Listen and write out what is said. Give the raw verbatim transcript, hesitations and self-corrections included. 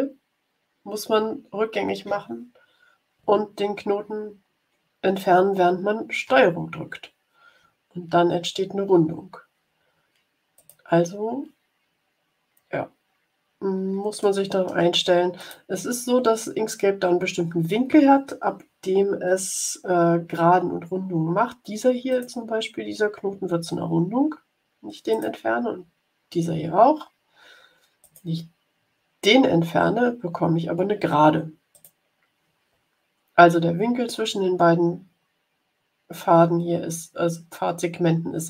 muss man rückgängig machen und den Knoten entfernen, während man Steuerung drückt. Und dann entsteht eine Rundung. Also, ja, muss man sich darauf einstellen. Es ist so, dass Inkscape da einen bestimmten Winkel hat, ab dem es äh, Geraden und Rundungen macht. Dieser hier zum Beispiel, dieser Knoten wird zu einer Rundung. Nicht den entferne und dieser hier auch. Nicht den entferne, bekomme ich aber eine Gerade. Also der Winkel zwischen den beiden Faden hier ist, also Pfadsegmenten ist